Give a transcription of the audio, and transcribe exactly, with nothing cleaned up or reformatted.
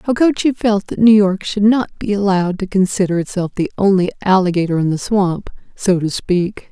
Okochee felt that New York should not be allowed to consider itself the only alligator in the swamp, so to speak.